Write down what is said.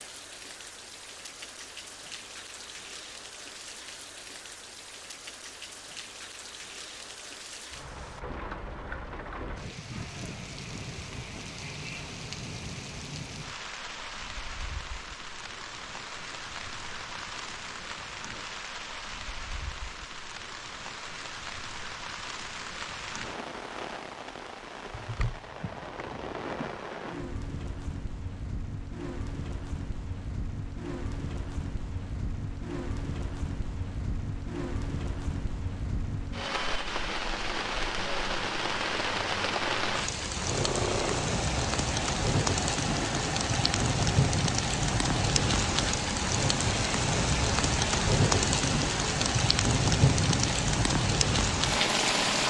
(no speech)